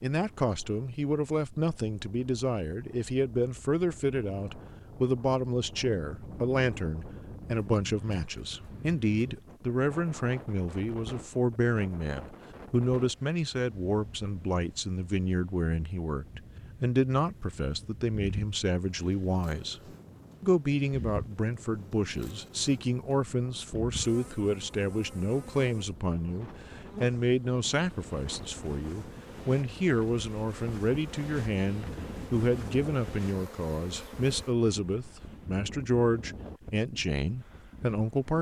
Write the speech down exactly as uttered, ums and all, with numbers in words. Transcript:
In that costume, he would have left nothing to be desired if he had been further fitted out with a bottomless chair, a lantern, and a bunch of matches. Indeed, the Reverend Frank Milvey was a forbearing man, who noticed many sad warps and blights in the vineyard wherein he worked, and did not profess that they made him savagely wise. Go beating about Brentford bushes, seeking orphans, forsooth, who had established no claims upon you, and made no sacrifices for you, when here was an orphan ready to your hand, who had given up in your cause Miss Elizabeth, Master George, Aunt Jane, and Uncle Parson.